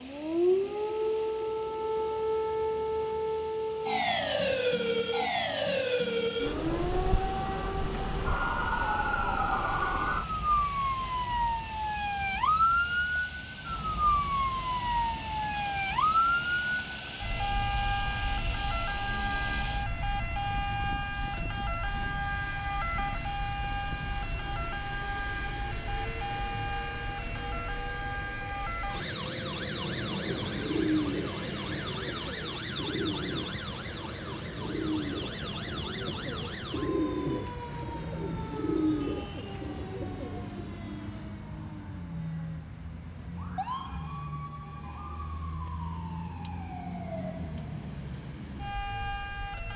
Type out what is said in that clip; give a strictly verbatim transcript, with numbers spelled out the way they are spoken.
(no speech)